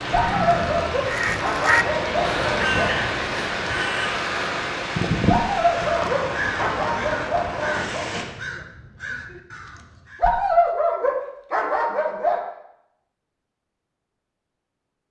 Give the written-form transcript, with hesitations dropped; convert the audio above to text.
(no speech)